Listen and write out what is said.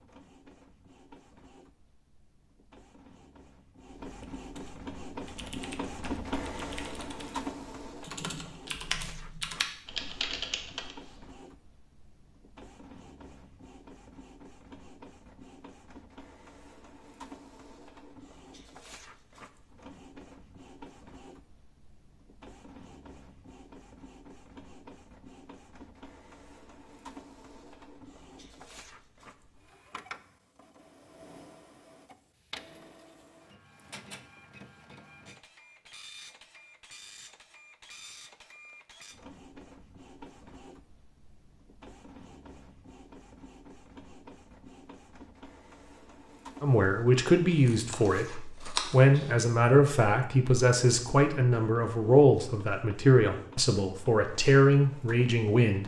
somewhere which could be used for it, when, as a matter of fact, he possesses quite a number of rolls of that material, possible for a tearing, raging wind